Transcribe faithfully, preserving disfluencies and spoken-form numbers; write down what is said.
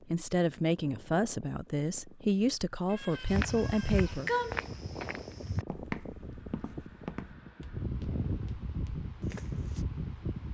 Instead of making a fuss about this, he used to call for pencil and paper. Come.